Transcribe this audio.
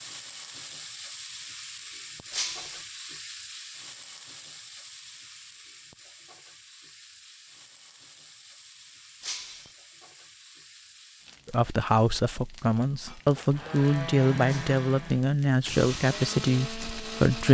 of the House of Commons. For good deal by developing a natural capacity for